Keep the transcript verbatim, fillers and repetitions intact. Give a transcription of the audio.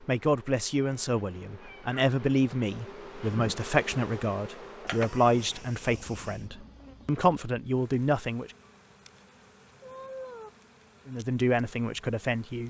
May God bless you and Sir William, and ever believe me, with most affectionate regard, your obliged and faithful friend. I am confident you will do nothing which than do anything which could offend you.